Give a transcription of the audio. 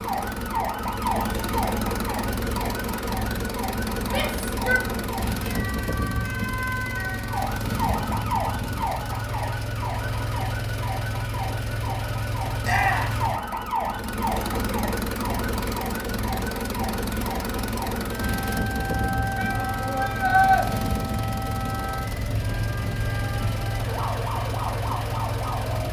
(no speech)